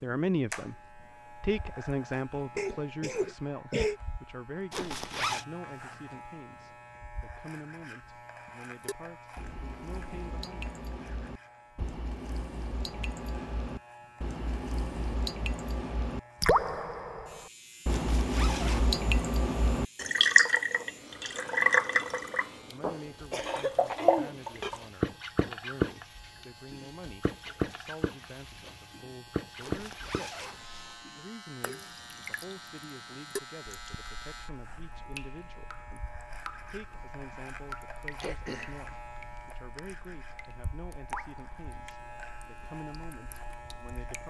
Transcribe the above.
There are many of them. Take as an example the pleasures of smell, which are very great but have no antecedent pains, that come in a moment, and when they depart, leave no pain behind them. The moneymaker will fight for the vanity of honor, of learning. They bring no money, solid advantages of gold and silver, yes. The reason is that the whole city is leagued together for the protection of each individual. Take as an example the pleasures of smell, which are very great but have no antecedent pains, that come in a moment, when they depart.